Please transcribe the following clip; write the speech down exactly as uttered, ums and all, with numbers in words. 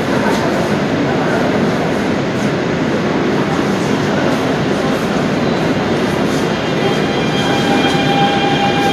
(no speech)